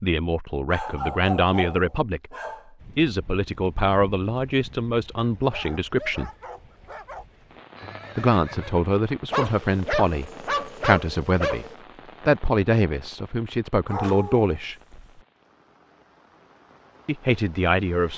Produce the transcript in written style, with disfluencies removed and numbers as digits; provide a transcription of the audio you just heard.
the immortal wreck of the Grand Army of the Republic, is a political power of the largest and most unblushing description. The glance had told her that it was from her friend Polly, Countess of Weatherby, that Polly Davis of whom she had spoken to Lord Dawlish. She hated the idea of